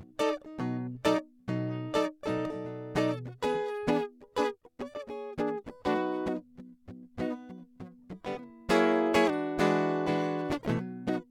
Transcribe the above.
(no speech)